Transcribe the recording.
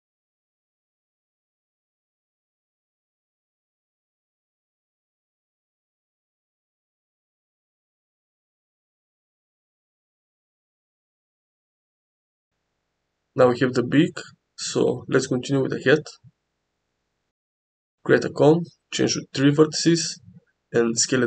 Now we have the beak, so let's continue with the head. Create a comb, change with 3 vertices, and scale it